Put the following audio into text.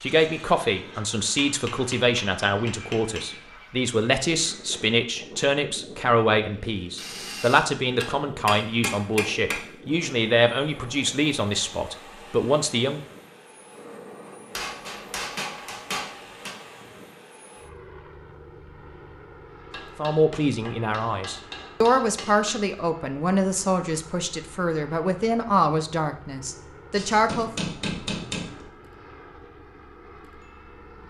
She gave me coffee and some seeds for cultivation at our winter quarters. These were lettuce, spinach, turnips, caraway and peas, the latter being the common kind used on board ship. Usually they have only produced leaves on this spot, but once the young... far more pleasing in our eyes. The door was partially open. One of the soldiers pushed it further, but within all was darkness. The charcoal...